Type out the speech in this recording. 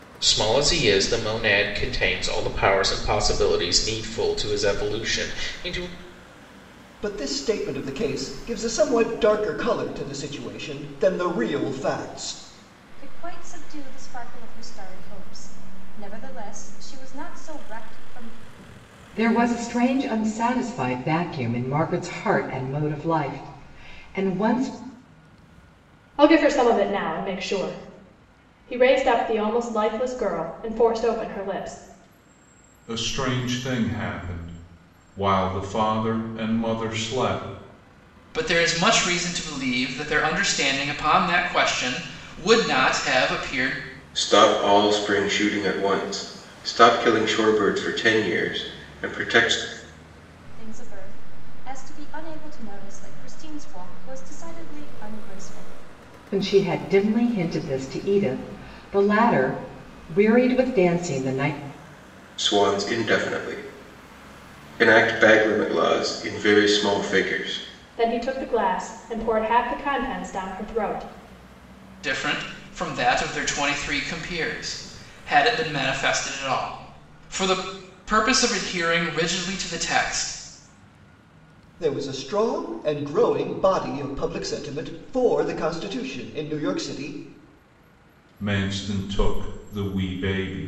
Small as he is, the monad contains all the powers and possibilities needful to his evolution into... But this statement of the case gives a somewhat darker color to the situation than the real facts. It quite subdued the sparkle of her starry hopes. Nevertheless, she was not so wrecked from... There was a strange unsatisfied vacuum in Margaret's heart and mode of life. And once... I'll give her some of it now and make sure. He raised up the almost lifeless girl and forced open her lips. A strange thing happened. While the father and mother slept. But there is much reason to believe that their understanding upon that question would not have appeared. Stop all spring shooting at once. Stop killing shorebirds for 10 years and protect things of earth, as to be unable to notice that Christine's walk was decidedly ungraceful. When she had dimly hinted this to Edith, the latter, wearied with dancing the night, swans indefinitely. Enact bag limit laws in very small figures. Then he took the glass and poured half the contents down her throat. Different from that of their 23 compeers, had it been manifested at all, for the purpose of adhering rigidly to the text. There was a strong and growing body of public sentiment for the Constitution in New York City. Manston took the wee baby.